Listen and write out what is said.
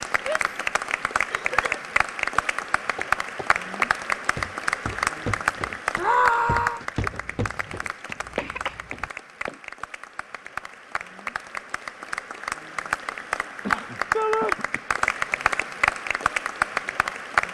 (no speech)